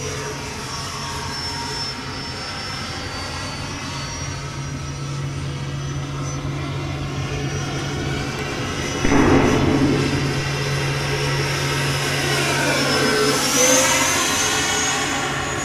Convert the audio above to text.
(no speech)